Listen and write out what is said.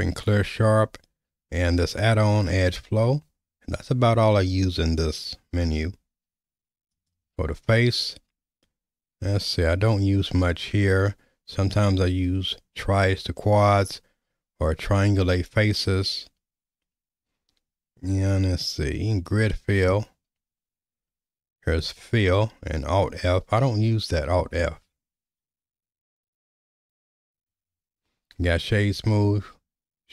and Clear Sharp and this add-on Edge Flow. And that's about all I use in this menu. For the face, let's see, I don't use much here. Sometimes I use tris to quads or triangulate faces. And let's see, grid fill. Here's fill and Alt F. I don't use that Alt F. Got shade smooth,